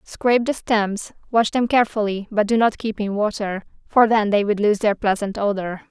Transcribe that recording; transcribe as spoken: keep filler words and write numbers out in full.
Scrape the stems, wash them carefully, but do not keep in water, for then they would lose their pleasant odor.